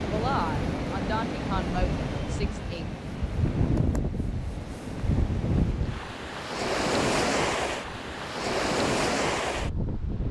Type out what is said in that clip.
Voila! On Donkey Kong mode 6-8.